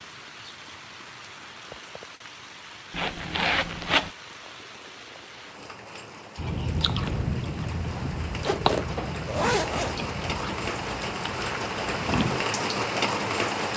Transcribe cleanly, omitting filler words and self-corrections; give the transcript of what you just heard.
(no speech)